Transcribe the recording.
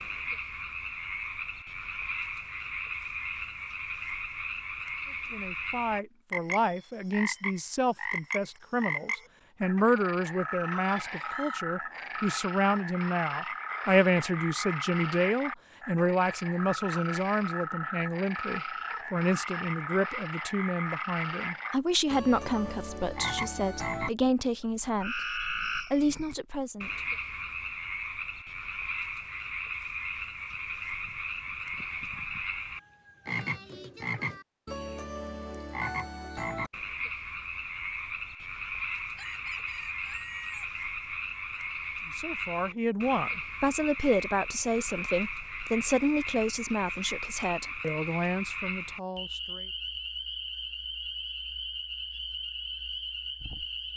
In a fight for life against these self-confessed criminals and murderers with their mask of culture who surrounded him now. "I have answered you," said Jimmie Dale, and relaxing the muscles in his arms, let them hang limply for an instant in the grip of the two men behind him. "I wish you had not come, Cuthbert," she said, again taking his hand. "At least not at present." So far he had won. Basil appeared about to say something, then suddenly closed his mouth and shook his head. A glance from the tall, straight...